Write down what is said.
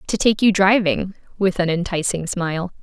to take you driving with an enticing smile.